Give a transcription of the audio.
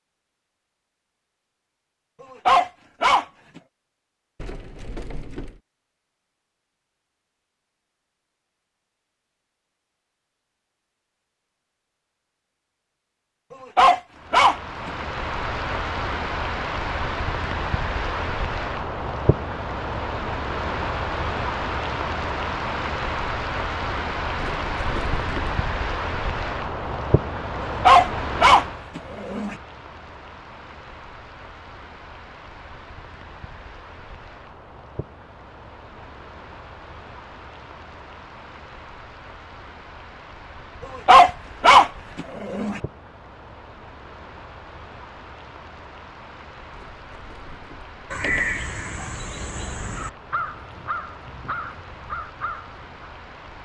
(no speech)